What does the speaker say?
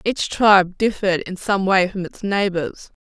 Each tribe differed in some way from its neighbours.